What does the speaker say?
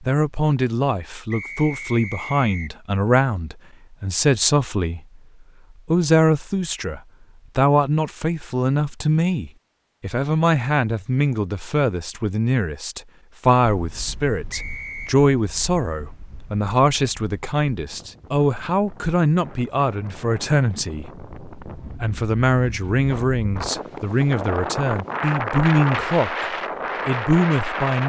Thereupon did Life look thoughtfully behind and around, and said softly, "O Zarathustra, thou art not faithful enough to me. If ever my hand hath mingled the furthest with the nearest, fire with spirit, joy with sorrow, and the harshest with the kindest, oh, how could I not be ardent for eternity? And for the marriage ring of rings, the ring of the return, the booming clock, it boometh by